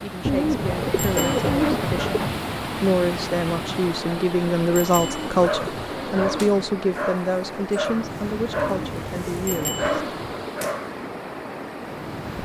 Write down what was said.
Even Shakespeare theorized on expedition, nor is there much use in giving them the results of culture, unless we also give them those conditions under which culture can be realized.